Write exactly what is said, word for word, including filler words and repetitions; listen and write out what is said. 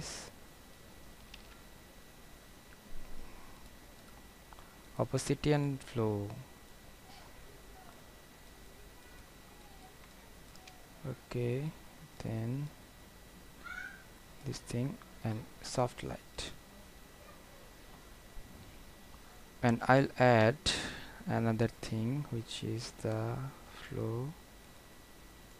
opacity and flow. Okay, then this thing and soft light, and I'll add another thing which is the flow.